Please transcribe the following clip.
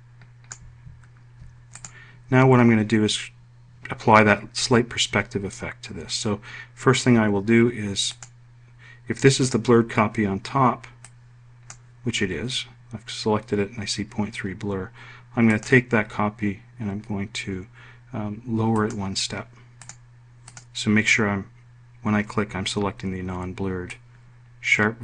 Now what I'm going to do is apply that slight perspective effect to this. So first thing I will do is, if this is the blurred copy on top, which it is, I've selected it and I see 0.3 blur, I'm going to take that copy and I'm going to lower it one step. So make sure when I click, I'm selecting the non-blurred sharp